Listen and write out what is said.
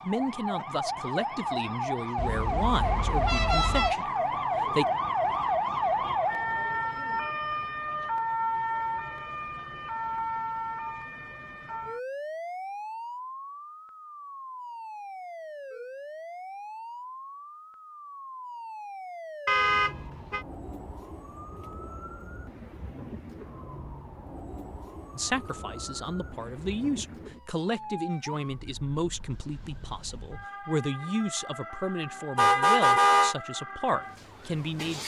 Men cannot thus collectively enjoy rare wines or good confectionery. Sacrifices on the part of the user. Collective enjoyment is most completely possible where the use of a permanent form of wealth, such as a park, can be made